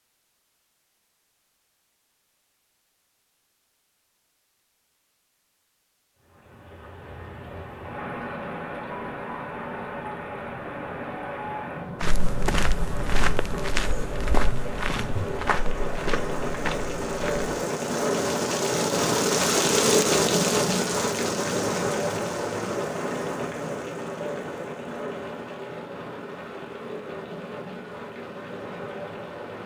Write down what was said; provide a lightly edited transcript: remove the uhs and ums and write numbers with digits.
(no speech)